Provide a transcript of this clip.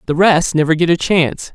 The rest never get a chance.